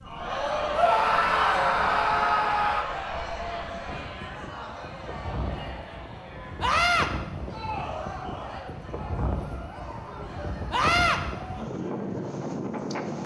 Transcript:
(no speech)